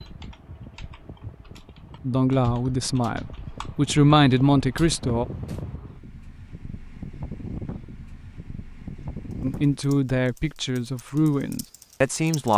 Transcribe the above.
Danglars with a smile, which reminded Monte Cristo into their pictures of ruins. That seems